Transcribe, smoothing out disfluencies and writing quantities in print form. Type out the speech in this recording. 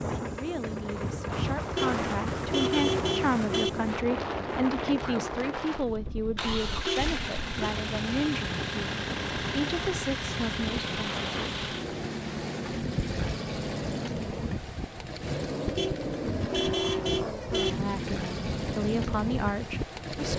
What you really need is some sharp contrast to enhance the charm of your country, and to keep these three people with you would be a benefit rather than an injury to you. Each of the 6 Snub-nosed Princesses. Arachne, Cleopon the Arch, was